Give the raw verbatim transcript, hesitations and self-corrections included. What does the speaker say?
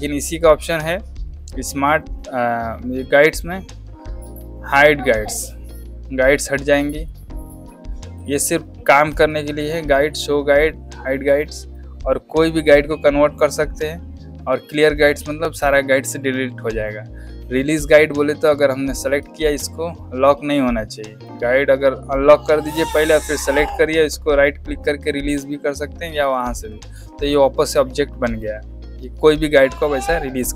लेकिन इसी का ऑप्शन है स्मार्ट गाइड्स में, हाइड गाइड्स। गाइड्स हट जाएंगी, ये सिर्फ काम करने के लिए है। Guide, show guide, hide guides, और कोई भी गाइड को कन्वर्ट कर सकते हैं। और क्लियर गाइड्स मतलब सारा गाइड से डिलीट हो जाएगा। रिलीज गाइड बोले तो अगर हमने सेलेक्ट किया, इसको लॉक नहीं होना चाहिए। गाइड अगर अनलॉक कर दीजिए पहले, फिर सेलेक्ट करिए, इसको राइट क्लिक करके रिलीज़ भी कर सकते हैं या वहाँ से भी। तो ये वापस से ऑब्जेक्ट बन गया है, ये कोई भी गाइड को वैसा रिलीज़